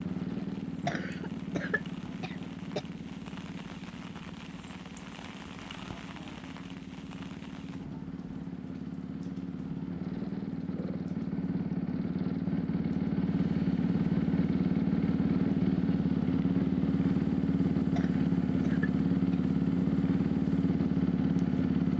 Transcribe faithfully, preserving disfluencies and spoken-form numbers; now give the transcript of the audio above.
(no speech)